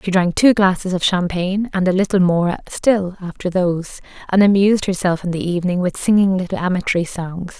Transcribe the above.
She drank 2 glasses of champagne and a little more still after those, and amused herself in the evening with singing little amatory songs.